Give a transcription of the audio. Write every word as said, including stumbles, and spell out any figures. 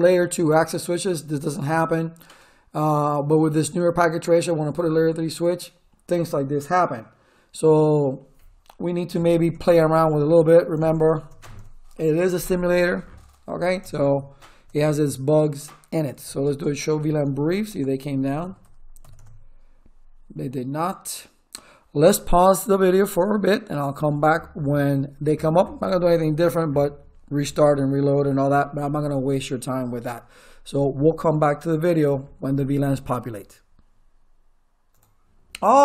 layer two access switches. This doesn't happen. Uh, but with this newer packet trace, I want to put a layer three switch. Things like this happen. So we need to maybe play around with it a little bit. Remember, it is a simulator. Okay, so it has its bugs in it. So let's do a show V LAN brief. See, they came down. They did not. Let's pause the video for a bit and I'll come back when they come up. I'm not gonna do anything different, but restart and reload and all that, but I'm not gonna waste your time with that. So we'll come back to the video when the V LANs populate. Oh.